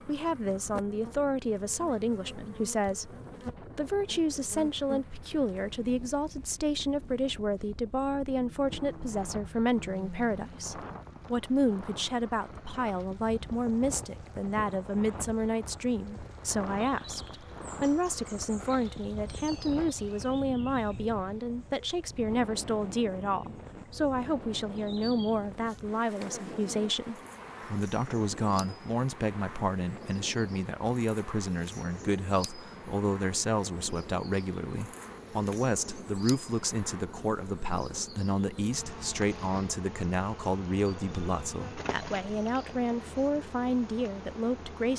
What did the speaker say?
We have this on the authority of a solid Englishman, who says, "The virtues essential and peculiar to the exalted station of British worthy debar the unfortunate possessor from entering paradise." What moon could shed about the pile a light more mystic than that of A Midsummer Night's Dream? So I asked, and Rusticus informed me that Hampton Lucy was only a mile beyond, and that Shakespeare never stole deer at all. So I hope we shall hear no more of that libelous accusation. When the doctor was gone, Lawrence begged my pardon and assured me that all the other prisoners were in good health, although their cells were swept out regularly. On the west, the roof looks into the court of the palace, and on the east, straight on to the canal called Rio di Palazzo. That way, and out ran 4 fine deer that loped gracefully